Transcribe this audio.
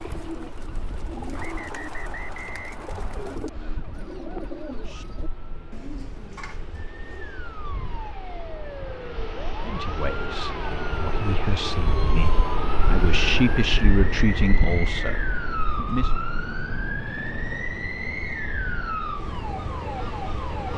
He has seen me. I was sheepishly retreating also.